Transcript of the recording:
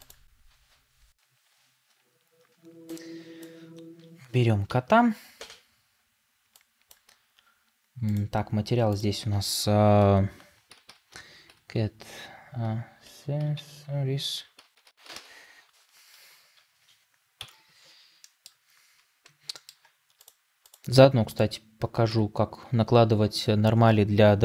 Берем кота. Так, материал здесь у нас cat accessories. Заодно, кстати, покажу, как накладывать нормали для